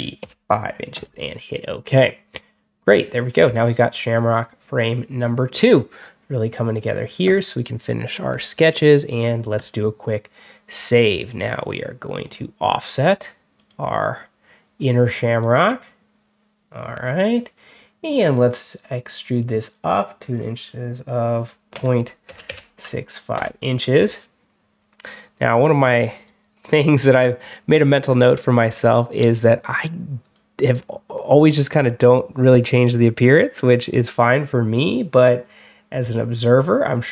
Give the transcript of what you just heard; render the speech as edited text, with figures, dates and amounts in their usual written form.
5 inches and hit OK. Great, there we go. Now we got Shamrock frame number 2 really coming together here, so we can finish our sketches, and let's do a quick save. Now we are going to offset our inner Shamrock. All right, and let's extrude this up 2 inches of 0.65 inches. Now, one of my things that I've made a mental note for myself is that I have always just kind of don't really change the appearance, which is fine for me, but as an observer, I'm